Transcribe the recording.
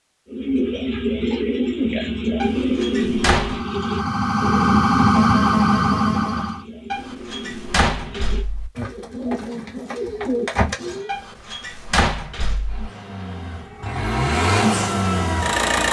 (no speech)